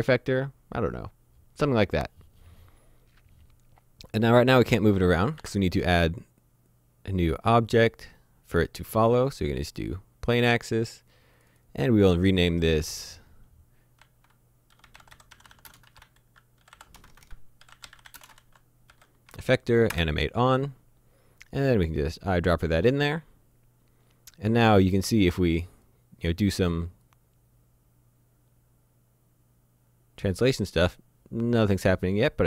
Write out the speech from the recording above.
effector. I don't know. Something like that. And now right now we can't move it around because we need to add a new object for it to follow. So you're going to just do plane axis, and we will rename this effector animate on, and then we can just eyedropper that in there. And now you can see if we do some translation stuff, nothing's happening yet, but